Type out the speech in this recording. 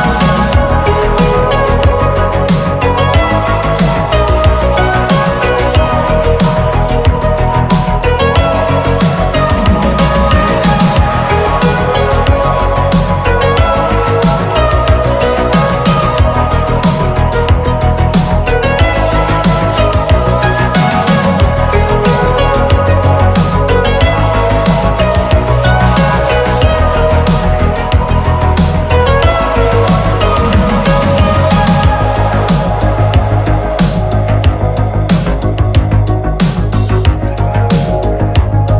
(no speech)